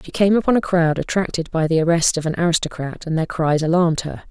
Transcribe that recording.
She came upon a crowd attracted by the arrest of an aristocrat, and their cries alarmed her.